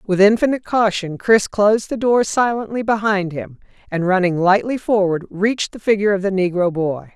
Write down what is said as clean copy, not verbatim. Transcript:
With infinite caution, Chris closed the door silently behind him and, running lightly forward, reached the figure of the Negro boy.